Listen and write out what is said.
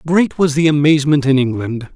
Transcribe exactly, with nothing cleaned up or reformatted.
Great was the amazement in England